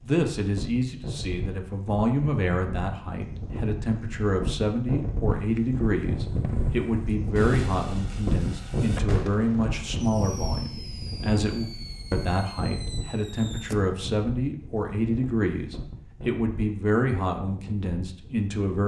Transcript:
This, it is easy to see that if a volume of air at that height had a temperature of 70 or 80 degrees, it would be very hot when condensed into a very much smaller volume, as it at that height had a temperature of 70 or 80 degrees, it would be very hot when condensed into a very